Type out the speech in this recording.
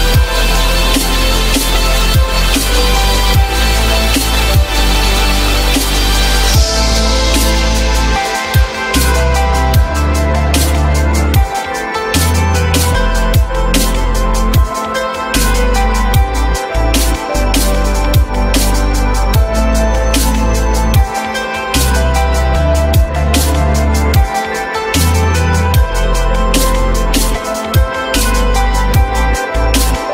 (no speech)